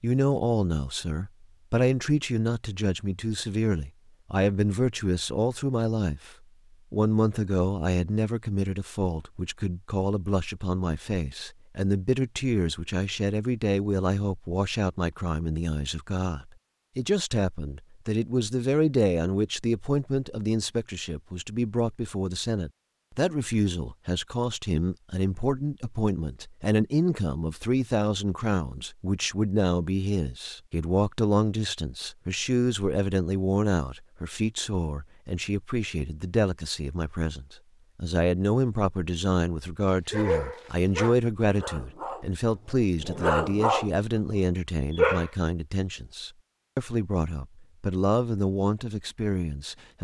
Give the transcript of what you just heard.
You know all now, sir, but I entreat you not to judge me too severely. I have been virtuous all through my life. 1 month ago I had never committed a fault which could call a blush upon my face, and the bitter tears which I shed every day will, I hope, wash out my crime in the eyes of God. It just happened that it was the very day on which the appointment of the inspectorship was to be brought before the Senate. That refusal has cost him an important appointment and an income of 3,000 crowns, which would now be his. He had walked a long distance. Her shoes were evidently worn out, her feet sore, and she appreciated the delicacy of my presence. As I had no improper design with regard to her, I enjoyed her gratitude and felt pleased at the idea she evidently entertained of my kind attentions. Carefully brought up, but love and the want of experience